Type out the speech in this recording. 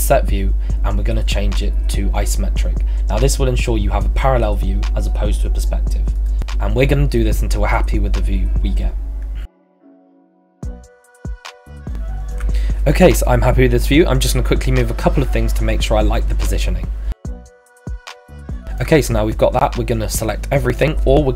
set view, and we're going to change it to isometric. Now this will ensure you have a parallel view as opposed to a perspective. And we're going to do this until we're happy with the view we get. Okay, so I'm happy with this view. I'm just going to quickly move a couple of things to make sure I like the positioning. Okay, so now we've got that, we're going to select everything, or we're